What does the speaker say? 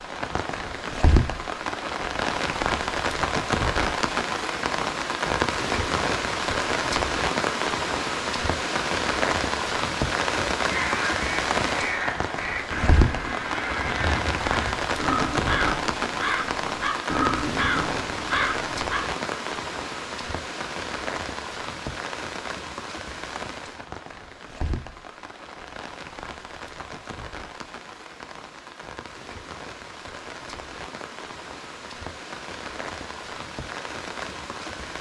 (no speech)